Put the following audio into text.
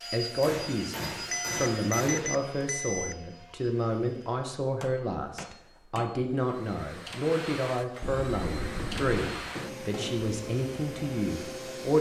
As God hears me, from the moment I first saw her to the moment I saw her last, I did not know, nor did I for a moment dream that she was anything to you